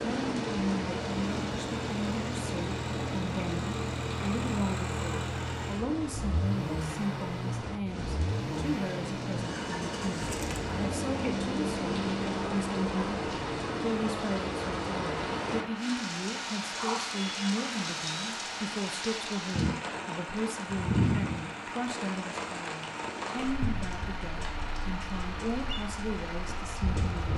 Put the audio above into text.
Before sticks were heard, the persevering Henry crushed out of his fire, hanging about the gate and trying all possible ways to sneak away.